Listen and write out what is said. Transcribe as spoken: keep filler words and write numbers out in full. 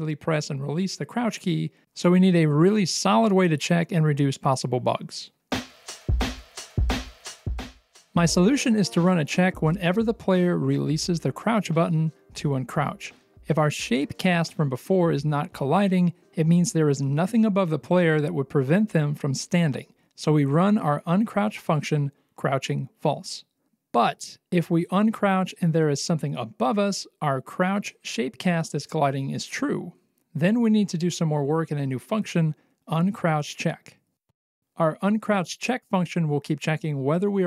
press and release the crouch key, so we need a really solid way to check and reduce possible bugs. My solution is to run a check whenever the player releases the crouch button to uncrouch. If our shape cast from before is not colliding, it means there is nothing above the player that would prevent them from standing. So we run our uncrouch function, crouching false. But if we uncrouch and there is something above us, our crouch shape cast is colliding is true. Then we need to do some more work in a new function, uncrouch check. Our uncrouch check function will keep checking whether we are